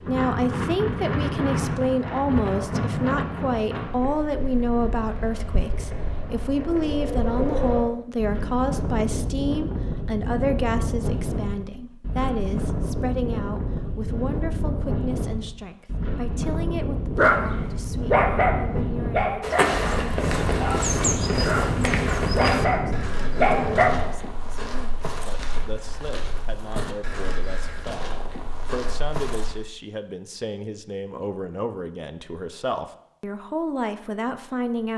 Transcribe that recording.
Now, I think that we can explain almost, if not quite, all that we know about earthquakes, if we believe that on the whole, they are caused by steam and other gases expanding, that is, spreading out with wonderful quickness and strength, by tilling it with the palm to sweep when you're The slip had not therefore the less effect, for it sounded as if she had been saying his name over and over again to herself. Your whole life without finding out